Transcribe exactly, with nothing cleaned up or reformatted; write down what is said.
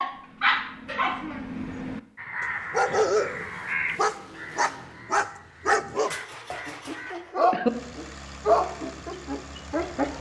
(no speech)